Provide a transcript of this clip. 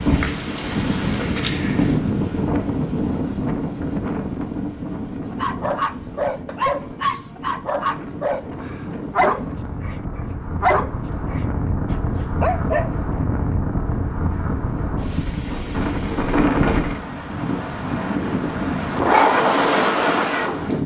(no speech)